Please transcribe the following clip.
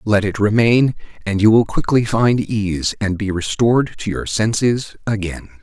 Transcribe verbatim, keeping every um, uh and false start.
Let it remain, and you will quickly find ease and be restored to your senses again.